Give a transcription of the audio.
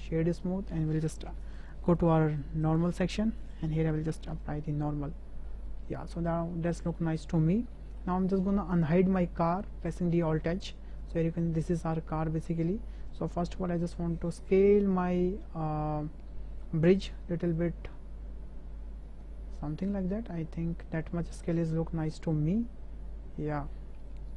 shade is smooth, and we'll just go to our normal section, and here I will just apply the normal. Yeah, so now that's look nice to me. Now I'm just gonna unhide my car pressing the Alt H. So here you can, this is our car basically. So first of all, I just want to scale my bridge little bit, something like that. I think that much scale is look nice to me. Yeah,